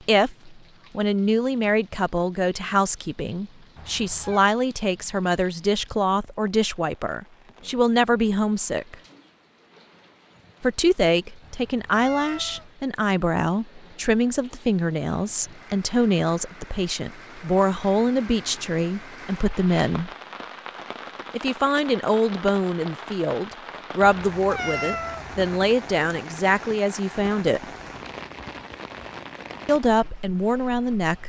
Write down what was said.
If, when a newly married couple go to housekeeping, she slyly takes her mother's dishcloth or dish wiper, she will never be homesick. For toothache, take an eyelash, an eyebrow, trimmings of the fingernails, and toenails of the patient. Bore a hole in a beech tree and put them in. If you find an old bone in the field, rub the wart with it, then lay it down exactly as you found it. Healed up and worn around the neck